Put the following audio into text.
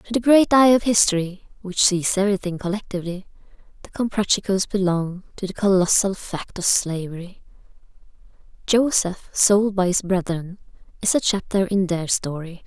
To the great eye of history, which sees everything collectively, the Comprachicos belong to the colossal fact of slavery. Joseph, sold by his brethren, is a chapter in their story.